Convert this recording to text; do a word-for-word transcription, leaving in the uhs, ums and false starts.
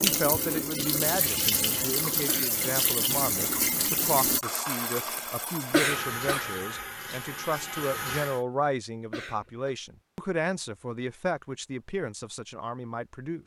He felt that it would be madness in him to imitate the example of Monmouth, to cross the sea with a few British adventurers, and to trust to a general rising of the population. Who could answer for the effect which the appearance of such an army might produce?